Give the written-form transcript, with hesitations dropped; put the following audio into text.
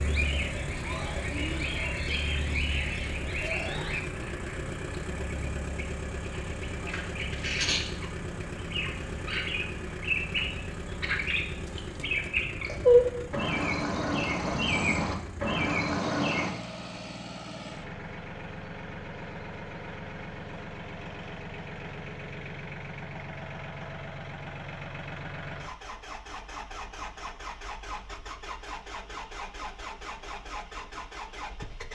(no speech)